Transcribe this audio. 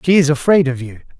He is afraid of you.